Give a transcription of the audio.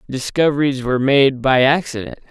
discoveries were made by accident.